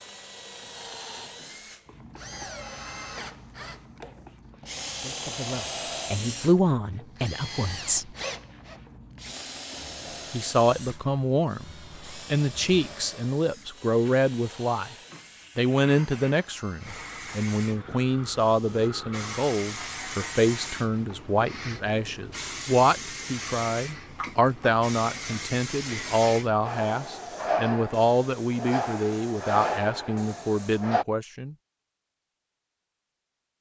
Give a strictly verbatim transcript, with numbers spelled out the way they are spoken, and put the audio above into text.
And he flew on and upwards. He saw it become warm, and the cheeks and lips grow red with life. They went into the next room, and when the queen saw the basin of gold, her face turned as white as ashes. "What?" he cried. "Art thou not contented with all thou hast, and with all that we do for thee, without asking the forbidden question?"